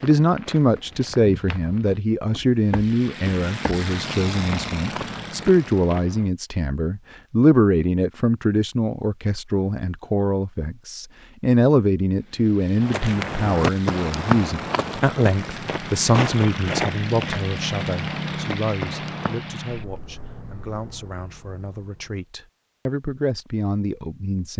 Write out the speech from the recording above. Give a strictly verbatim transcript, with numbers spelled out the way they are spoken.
It is not too much to say for him that he ushered in a new era for his chosen instrument, spiritualizing its timbre, liberating it from traditional orchestral and choral effects, and elevating it to an independent power in the world of music. At length, the sun's movements having robbed her of shadow, she rose, looked at her watch, and glanced around for another retreat. Never progressed beyond the opening